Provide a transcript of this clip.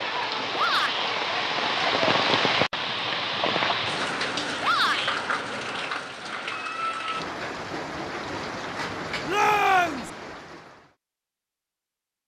(no speech)